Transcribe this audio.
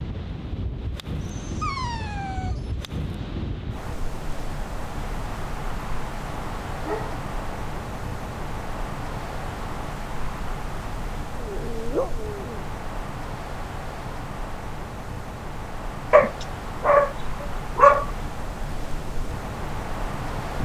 (no speech)